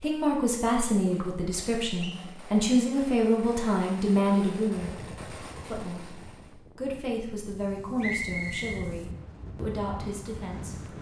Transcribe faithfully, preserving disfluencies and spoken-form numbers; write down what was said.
Hingmark was fascinated with the description, and choosing a favorable time, demanded a boon. Footnote. Good faith was the very cornerstone of chivalry. To adopt his defense,